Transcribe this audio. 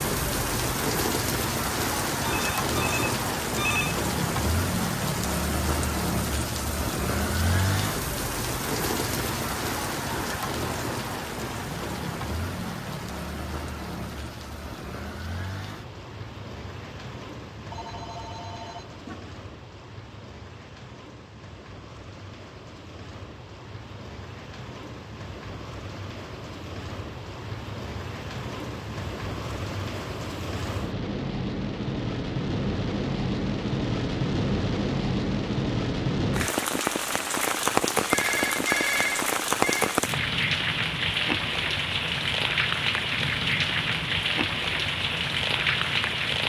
(no speech)